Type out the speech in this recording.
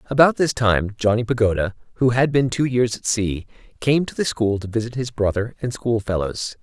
About this time, Johnny Pagoda, who had been 2 years at sea, came to the school to visit his brother and schoolfellows.